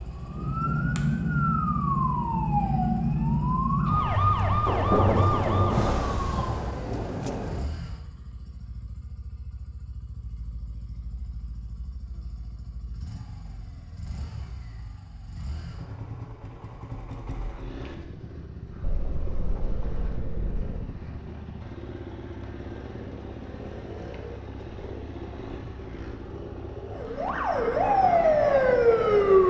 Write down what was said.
(no speech)